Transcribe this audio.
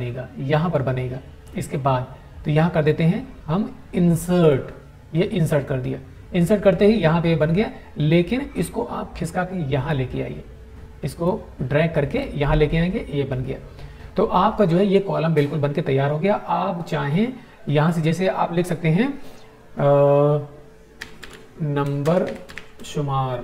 बनेगा, यहाँ पर बनेगा। इसके बाद तो यहाँ कर देते हैं हम इंसर्ट, ये इंसर्ट कर दिया। इंसर्ट करते ही यहाँ पे बन गया, लेकिन इसको आप खिसका के यहाँ लेके आइए, इसको ड्रैग करके यहाँ लेके आएंगे, ये बन गया। तो आपका जो है ये कॉलम बिल्कुल बन के तैयार हो गया। आप चाहें यहाँ से जैसे आप लिख सकते हैं नंबर शुमार,